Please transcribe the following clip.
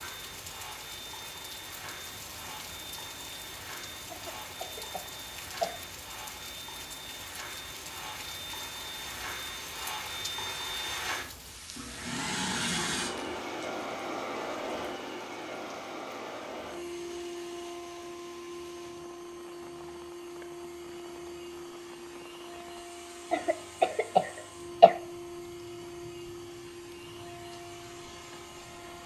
(no speech)